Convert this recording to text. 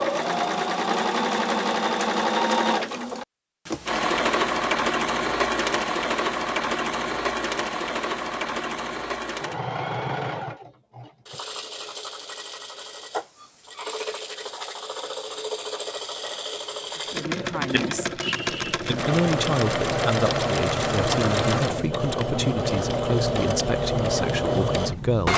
In early childhood and up to the age of 13, he had frequent opportunities of closely inspecting the sexual organs of girls.